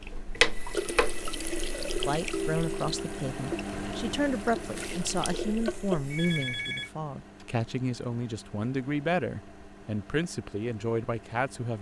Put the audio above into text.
Light thrown across the pavement, she turned abruptly and saw a human form looming through the fog. Catching is only just 1 degree better, and principally enjoyed by cats who have